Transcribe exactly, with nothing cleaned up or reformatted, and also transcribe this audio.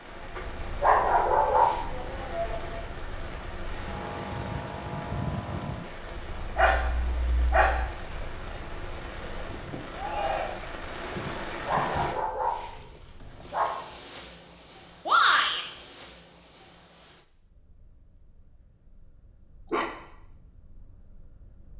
Why?